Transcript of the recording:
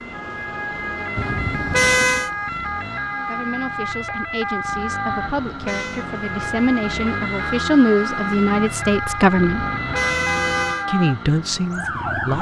Government officials and agencies of a public character for the dissemination of official news of the United States government. Kenny, don't sing